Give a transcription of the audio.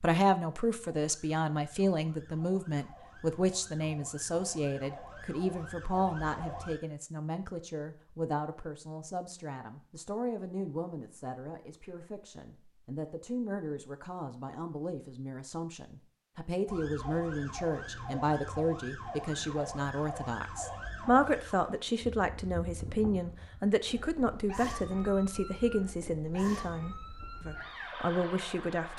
but I have no proof for this beyond my feeling that the movement with which the name is associated could even for Paul not have taken its nomenclature without a personal substratum. The story of a nude woman, etc., is pure fiction, and that the two murders were caused by unbelief is mere assumption. Hypatia was murdered in church and by the clergy because she was not orthodox. Margaret felt that she should like to know his opinion, and that she could not do better than go and see the Higginses in the meantime. I will wish you good afternoon.